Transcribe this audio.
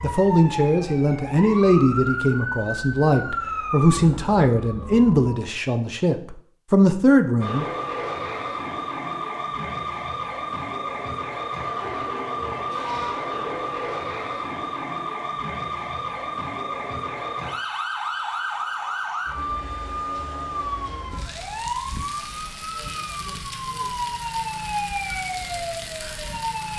The folding chairs he lent to any lady that he came across and liked, or who seemed tired and invalidish on the ship. From the third room,